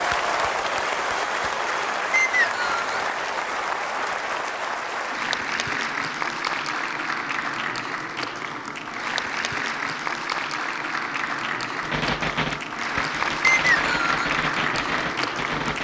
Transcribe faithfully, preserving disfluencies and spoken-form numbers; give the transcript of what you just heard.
(no speech)